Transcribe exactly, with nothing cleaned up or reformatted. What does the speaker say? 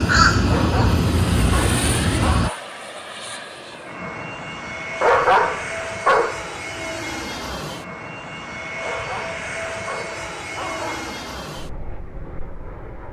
(no speech)